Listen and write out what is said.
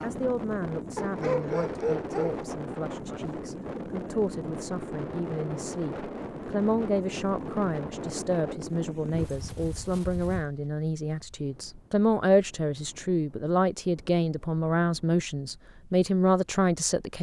As the old man looked sadly on the white baked lips and flushed cheeks, contorted with suffering even in his sleep, Clement gave a sharp cry which disturbed his miserable neighbours, all slumbering around in uneasy attitudes. Clement urged her, it is true, but the light he had gained upon Morin's motions made him rather try to set the